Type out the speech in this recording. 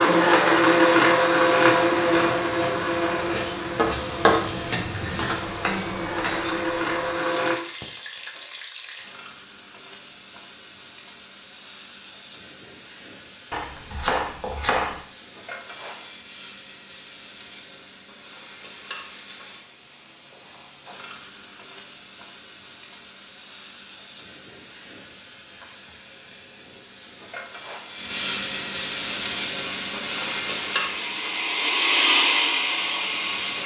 (no speech)